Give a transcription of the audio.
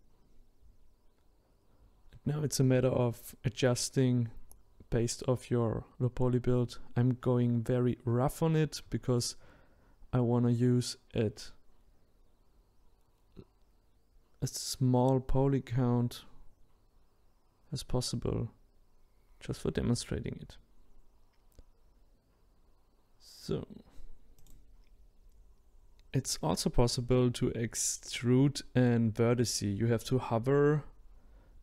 Now it's a matter of adjusting based off your low poly build. I'm going very rough on it because I want to use it a small poly count as possible, just for demonstrating it. So it's also possible to extrude an vertex. You have to hover